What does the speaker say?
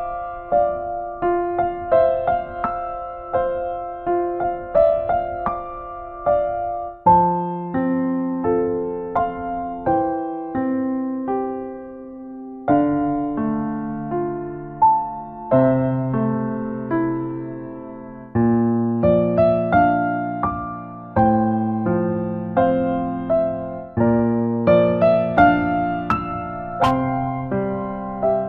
(no speech)